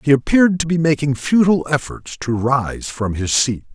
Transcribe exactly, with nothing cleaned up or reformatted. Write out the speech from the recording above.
He appeared to be making futile efforts to rise from his seat.